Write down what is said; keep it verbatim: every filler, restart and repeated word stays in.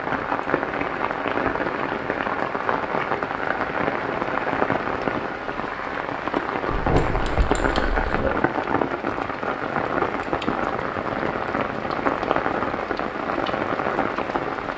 (no speech)